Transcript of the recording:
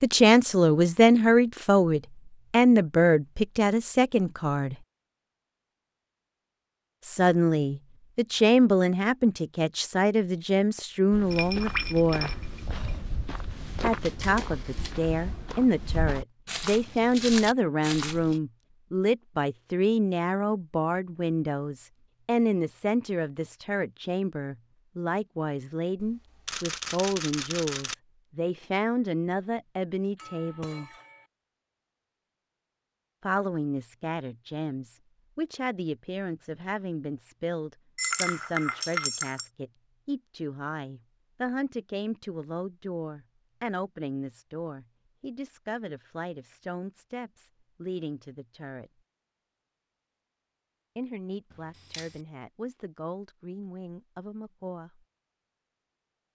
The Chancellor was then hurried forward, and the bird picked out a second card. Suddenly, the Chamberlain happened to catch sight of the gems strewn along the floor. At the top of the stair, in the turret, they found another round room, lit by 3 narrow barred windows, and in the center of this turret chamber, likewise laden with gold and jewels, they found another ebony table. Following the scattered gems, which had the appearance of having been spilled from some treasure casket heaped too high, the hunter came to a low door, and opening this door, he discovered a flight of stone steps leading to the turret. In her neat black turban hat was the gold-green wing of a macaw.